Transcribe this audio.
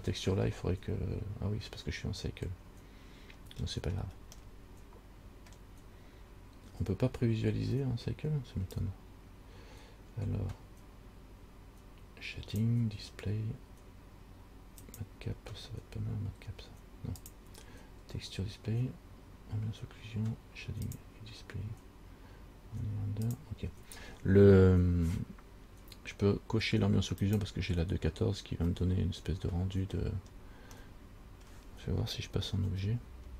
texture là, il faudrait que... Ah oui, c'est parce que je suis en cycle. Non, c'est pas grave. On peut pas prévisualiser en cycle, ça m'étonne. Alors, shading, display, matcap, ça va être pas mal, matcap ça. Non. Texture display, ambiance occlusion, shading et display. Ok. Je peux cocher l'ambiance occlusion parce que j'ai la 2.14 qui va me donner une espèce de rendu de... Je vais voir si je passe en objet.